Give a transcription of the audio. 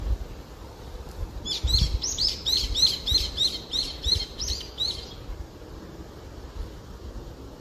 (no speech)